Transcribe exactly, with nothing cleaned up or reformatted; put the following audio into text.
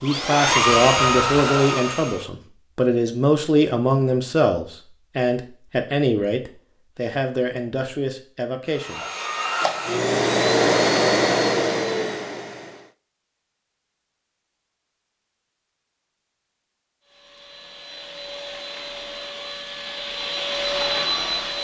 These classes are often disorderly and troublesome, but it is mostly among themselves, and, at any rate, they have their industrious evocation.